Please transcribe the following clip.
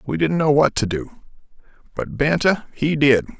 We didn't know what to do. But Banta, he did.